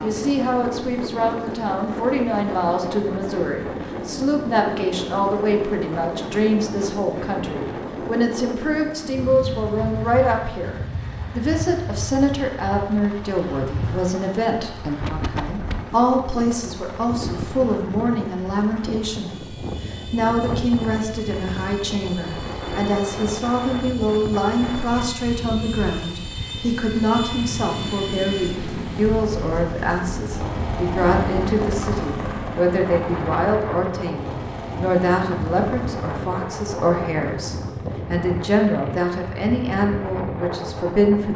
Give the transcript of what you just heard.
You see how it sweeps around the town, 49 miles to the Missouri. Sloop navigation all the way pretty much, drains this whole country. When it's improved, steamboats will run right up here. The visit of Senator Abner Dilworthy was an event in Hawkeye. All places were also full of mourning and lamentation. Now the king rested in a high chamber, and as he saw them below lying prostrate on the ground, he could not himself forbear weeping. Mules or the asses be brought into the city, whether they be wild or tame, nor that of leopards or foxes or hares, and in general that of any animal which is forbidden for